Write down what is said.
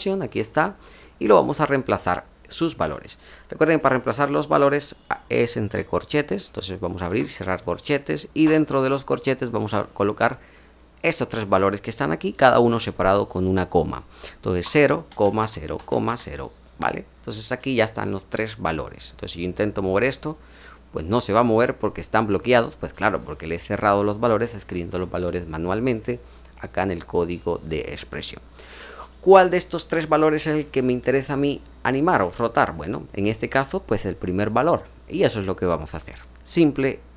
aquí está, y lo vamos a reemplazar sus valores. Recuerden, para reemplazar los valores es entre corchetes, entonces vamos a abrir y cerrar corchetes, y dentro de los corchetes vamos a colocar estos 3 valores que están aquí, cada uno separado con una coma. Entonces 0, 0, 0, ¿vale? Entonces aquí ya están los 3 valores. Entonces si yo intento mover esto, pues no se va a mover porque están bloqueados, pues claro, porque le he cerrado los valores escribiendo los valores manualmente acá en el código de expresión. ¿Cuál de estos 3 valores es el que me interesa a mí animar o rotar? Bueno, en este caso, pues el primer valor, y eso es lo que vamos a hacer. Simple